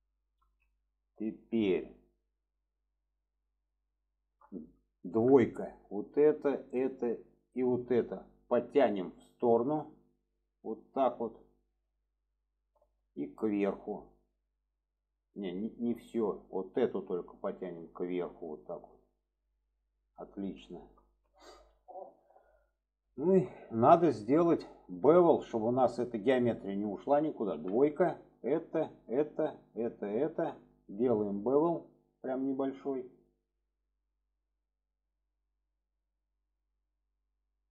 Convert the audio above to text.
Теперь двойка. Вот это и вот это. Подтянем в сторону. Вот так вот. И кверху. Не все. Вот эту только потянем кверху. Вот так вот. Отлично. Ну и надо сделать бевел, чтобы у нас эта геометрия не ушла никуда. Двойка. Это. Делаем бевел. Прям небольшой.